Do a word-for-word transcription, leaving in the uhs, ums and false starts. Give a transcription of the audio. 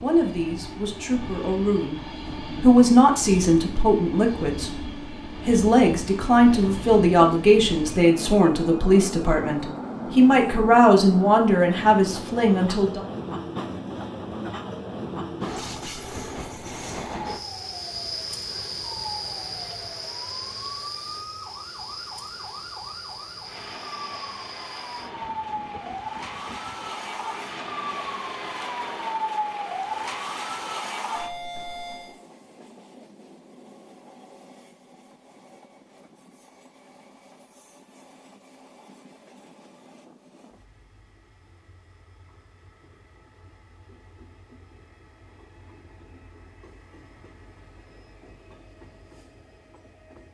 One of these was Trooper O'Roon, who was not seasoned to potent liquids. His legs declined to fulfill the obligations they had sworn to the police department. He might carouse and wander and have his fling until dawn.